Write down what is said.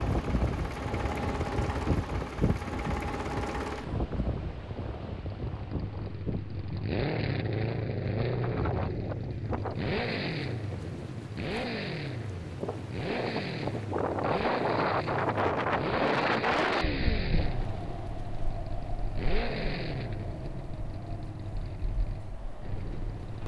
(no speech)